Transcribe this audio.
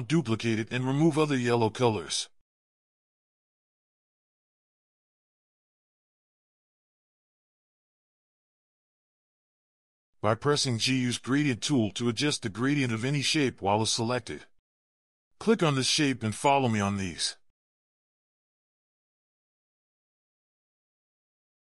Duplicate it and remove other yellow colors. By pressing G, use Gradient tool to adjust the gradient of any shape while it's selected. Click on this shape and follow me on these.